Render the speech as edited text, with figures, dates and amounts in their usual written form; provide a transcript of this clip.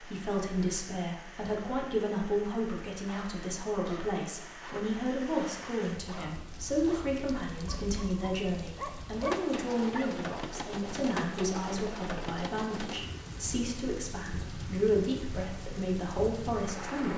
He felt in despair, and had quite given up all hope of getting out of this horrible place, when he heard a voice calling to him. So the three companions continued their journey, and when they were drawing near the rocks, they met a man whose eyes were covered by a bandage, ceased to expand, drew a deep breath that made the whole forest tremble,